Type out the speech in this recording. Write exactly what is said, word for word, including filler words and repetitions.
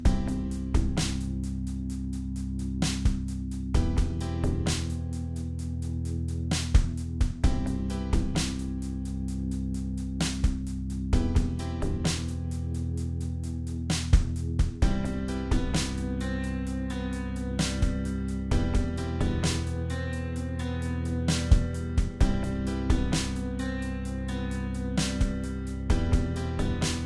(no speech)